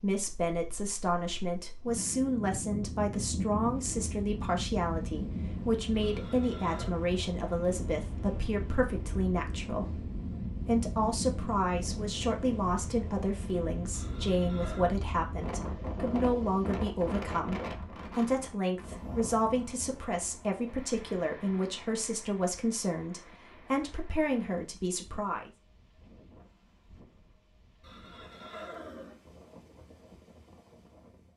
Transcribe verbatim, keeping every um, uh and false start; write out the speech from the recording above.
Miss Bennet's astonishment was soon lessened by the strong sisterly partiality which made any admiration of Elizabeth appear perfectly natural, and all surprise was shortly lost in other feelings. Jane, with what had happened, could no longer be overcome, and at length, resolving to suppress every particular in which her sister was concerned, and preparing her to be surprised,